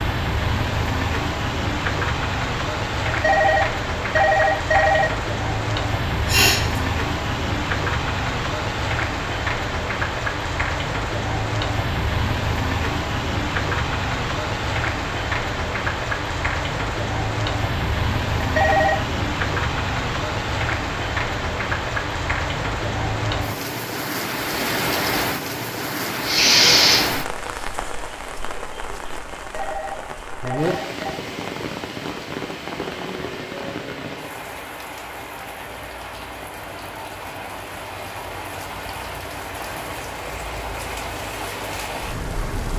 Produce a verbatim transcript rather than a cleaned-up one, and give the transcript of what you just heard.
(no speech)